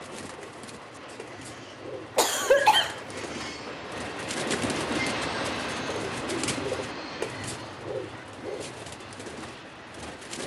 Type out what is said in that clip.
(no speech)